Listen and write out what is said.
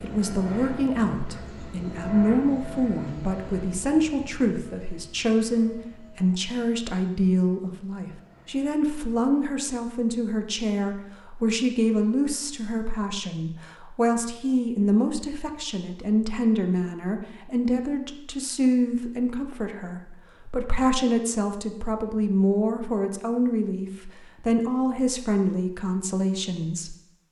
It was the working out in abnormal form, but with essential truth of his chosen and cherished ideal of life. She then flung herself into her chair, where she gave a loose to her passion, whilst he, in the most affectionate and tender manner, endeavoured to soothe and comfort her. But passion itself did probably more for its own relief than all his friendly consolations.